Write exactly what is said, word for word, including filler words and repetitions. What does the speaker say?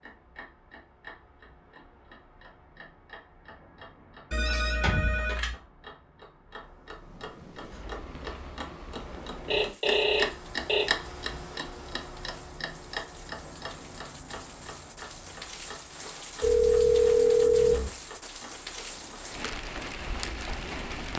(no speech)